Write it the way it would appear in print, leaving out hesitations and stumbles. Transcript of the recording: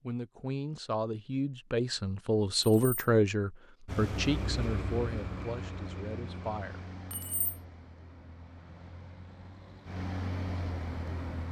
When the queen saw the huge basin full of silver treasure, her cheeks and her forehead flushed as red as fire.